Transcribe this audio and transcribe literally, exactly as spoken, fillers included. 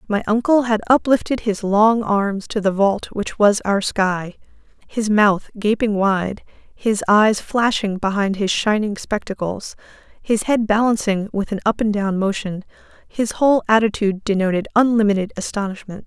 My uncle had uplifted his long arms to the vault which was our sky, his mouth gaping wide, his eyes flashing behind his shining spectacles, his head balancing with an up-and-down motion. His whole attitude denoted unlimited astonishment.